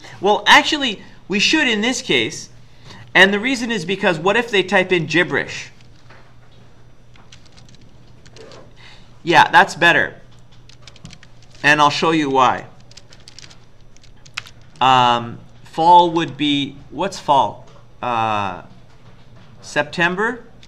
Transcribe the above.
Well, actually, we should in this case. And the reason is because what if they type in gibberish? Yeah, that's better. And I'll show you why. Fall would be, what's fall? September?